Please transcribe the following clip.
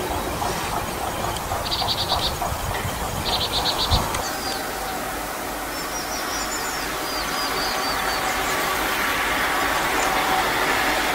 (no speech)